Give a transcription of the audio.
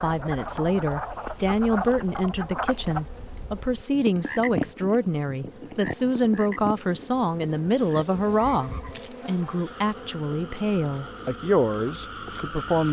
5 minutes later, Daniel Burton entered the kitchen, a proceeding so extraordinary that Susan broke off her song in the middle of a hurrah, and grew actually pale. Like yours, to perform